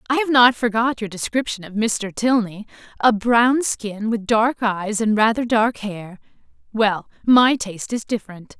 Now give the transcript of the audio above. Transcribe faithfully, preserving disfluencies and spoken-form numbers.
I have not forgot your description of Mister Tilney, a brown skin with dark eyes and rather dark hair. Well, my taste is different.